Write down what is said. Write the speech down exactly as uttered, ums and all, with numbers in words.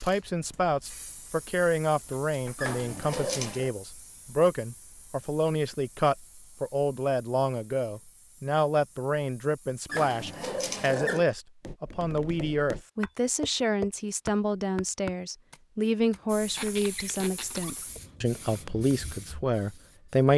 pipes and spouts for carrying off the rain from the encompassing gables, broken or feloniously cut for old lead long ago, now let the rain drip and splash, as it list, upon the weedy earth. With this assurance he stumbled downstairs, leaving Horace relieved to some extent. A police could swear they might